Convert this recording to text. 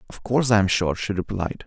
"Of course I'm sure," she replied.